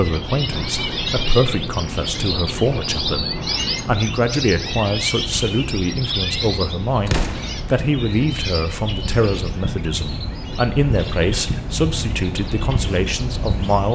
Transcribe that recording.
Her acquaintance, a perfect contrast to her former chaplain, and he gradually acquired such salutary influence over her mind that he relieved her from the terrors of Methodism, and in their place substituted the consolations of mild